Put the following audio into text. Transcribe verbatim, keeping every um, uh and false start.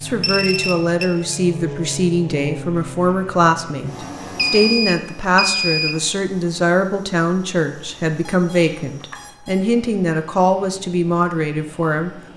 reverted to a letter received the preceding day from a former classmate, stating that the pastorate of a certain desirable town church had become vacant, and hinting that a call was to be moderated for him